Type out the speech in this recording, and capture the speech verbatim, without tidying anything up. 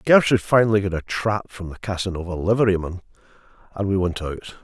Gertrude finally got a trap from the Casanova liveryman, and we went out.